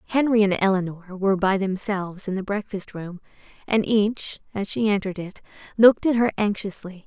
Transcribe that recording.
Henry and Eleanor were by themselves in the breakfast room, and each, as she entered it, looked at her anxiously.